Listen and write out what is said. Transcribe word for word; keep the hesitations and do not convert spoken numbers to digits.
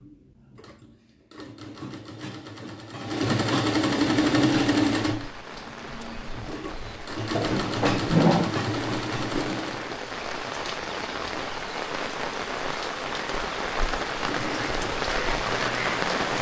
(no speech)